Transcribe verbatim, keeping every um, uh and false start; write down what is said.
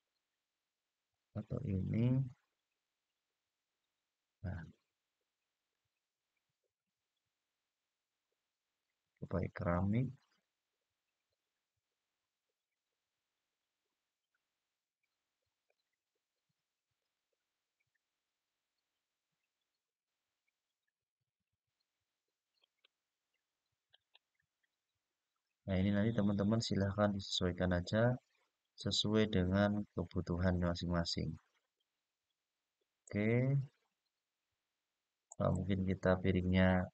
atau ini. Nah, pakai keramik. Nah, ini nanti teman-teman silahkan disesuaikan aja sesuai dengan kebutuhan masing-masing. Oke. Nah, mungkin kita piringnya